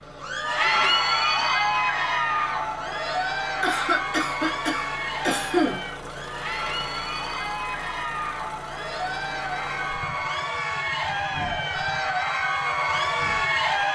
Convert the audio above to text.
(no speech)